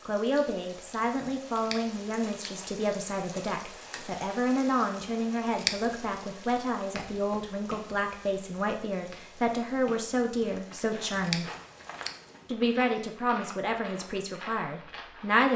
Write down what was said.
Chloe obeyed, silently following her young mistress to the other side of the deck, but ever and anon turning her head to look back with wet eyes at the old wrinkled black face and white beard that to her were so dear, so charming. She would be ready to promise whatever his priest required. Neither